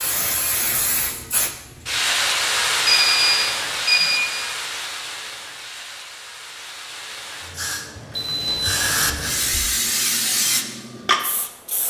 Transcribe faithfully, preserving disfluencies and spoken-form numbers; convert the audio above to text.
(no speech)